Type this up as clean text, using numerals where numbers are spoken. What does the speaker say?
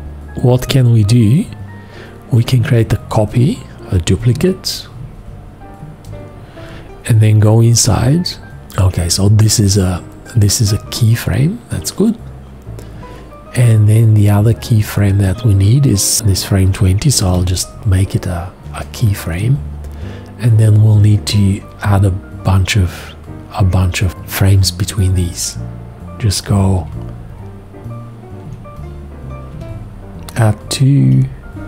what can we do? We can create a copy, a duplicate, and then go inside. Okay, so this is a keyframe. That's good. And then the other keyframe that we need is this frame 20, so I'll just make it a keyframe, and then we'll need to add a bunch of frames between these. Just go add 2,